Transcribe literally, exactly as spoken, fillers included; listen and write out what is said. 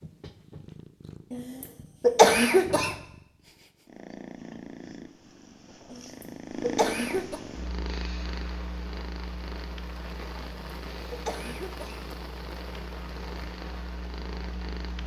(no speech)